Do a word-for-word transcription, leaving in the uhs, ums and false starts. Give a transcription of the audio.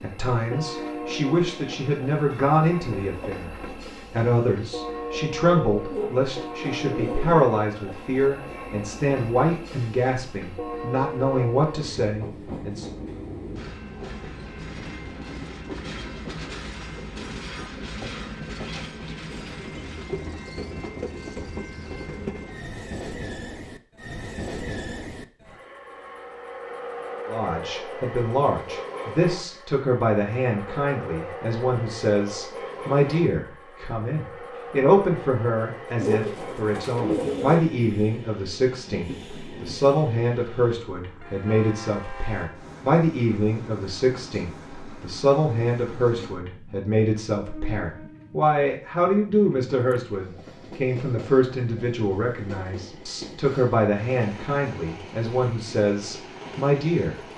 At times, she wished that she had never gone into the affair. At others, she trembled lest she should be paralyzed with fear and stand white and gasping, not knowing what to say, and so Lodge had been large. This took her by the hand kindly, as one who says, "My dear, come in." It opened for her as if for its own. By the evening of the sixteenth, the subtle hand of Hurstwood had made itself apparent. By the evening of the sixteenth, the subtle hand of Hurstwood had made itself apparent. "Why, how do you do, Mister Hurstwood?" came from the first individual recognized. Took her by the hand kindly, as one who says, "My dear,